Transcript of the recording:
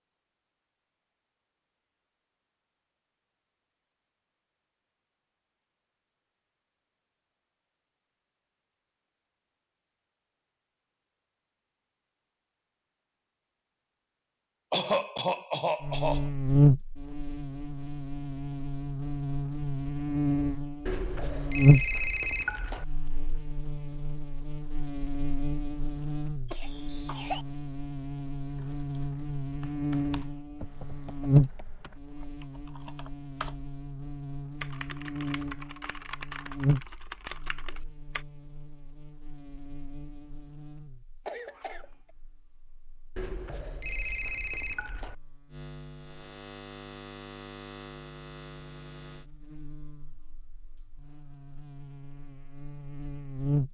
(no speech)